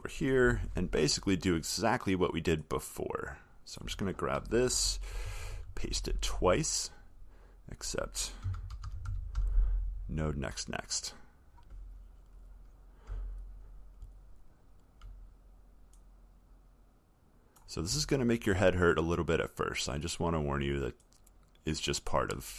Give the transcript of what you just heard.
over here and basically do exactly what we did before. So I'm just going to grab this, paste it twice, except node next. So this is going to make your head hurt a little bit at first. I just want to warn you that it's just part of